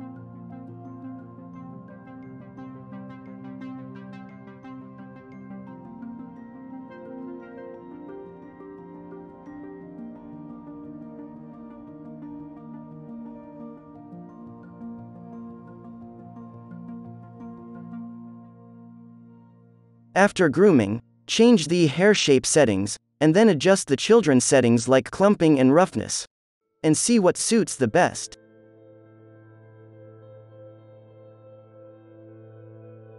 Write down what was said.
After grooming, change the hair shape settings, and then adjust the children's settings like clumping and roughness, and see what suits the best.